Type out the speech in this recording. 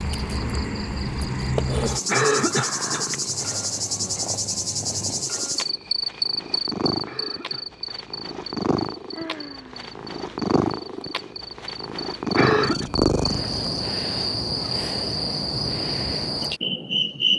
(no speech)